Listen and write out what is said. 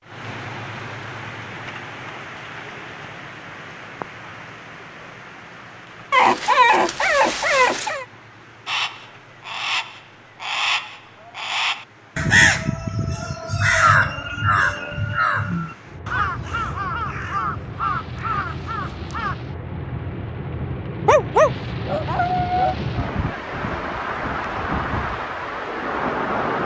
(no speech)